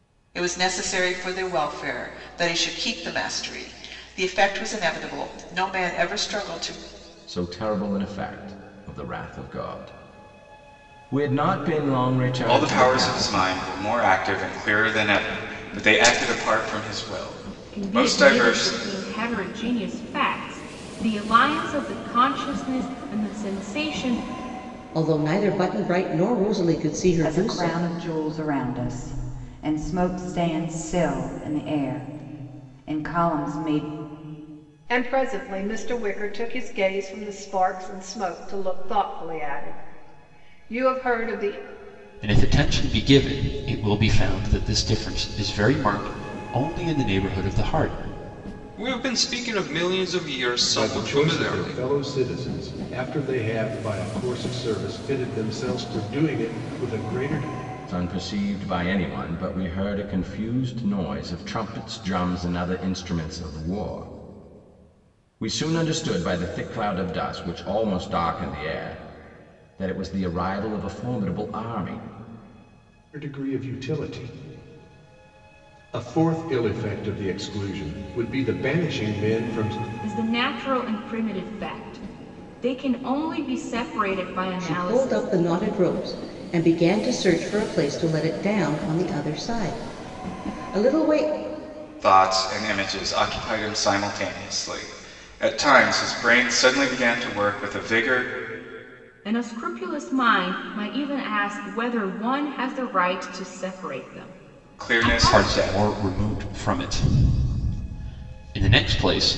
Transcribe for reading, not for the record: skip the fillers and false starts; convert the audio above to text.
It was necessary for their welfare that he should keep the mastery. The effect was inevitable. No man ever struggled to so terrible an effect of the wrath of God. We had not been long returned. All the powers of his mind were more active and clearer than ever, but they acted apart from his will. Indeed, most diverse the heterogeneous facts, the alliance of the consciousness and the sensation. Although neither Button-Bright nor Rosalie could see her do so. As a crown of jewels around us, and smoke stands still in the air, and columns made. And presently Mr. Wicker took his gaze from the sparks and smoke to look thoughtfully at it. You have heard of the... And if attention be given, it will be found that this difference is very marked only in the neighborhood of the heart. We have been speaking of millions of years somewhat familiarly. Fellow citizens, after they have, by a course of service, fitted themselves for doing it with a greater... Unperceived by anyone, but we heard a confused noise of trumpets, drums, and other instruments of war. We soon understood by the thick cloud of dust which almost darkened the air that it was the arrival of a formidable army. A degree of utility. A fourth ill effect of the exclusion would be the banishing men from... is the natural and primitive fact. They can only be separated by analysis. She pulled up the knotted ropes and began to search for a place to let it down on the other side. A little way... Thoughts and images occupied him simultaneously. At times, his brain suddenly began to work with a vigor... And a scrupulous mind might even ask whether one has the right to separate them. Clearness or depth. More removed from it. In the next place,